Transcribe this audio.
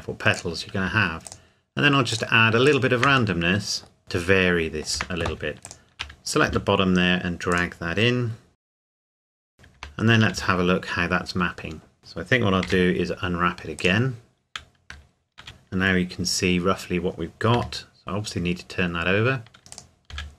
what petals you're going to have. And then I'll just add a little bit of randomness to vary this a little bit. Select the bottom there and drag that in. And then let's have a look how that's mapping. So I think what I'll do is unwrap it again. And now you can see roughly what we've got. So I obviously need to turn that over.